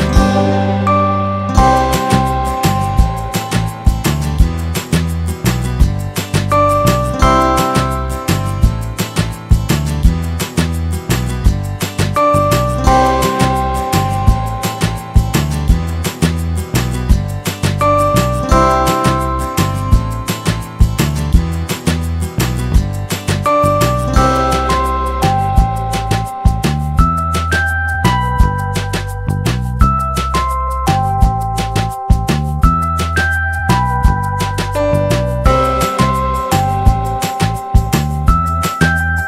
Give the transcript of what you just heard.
(no speech)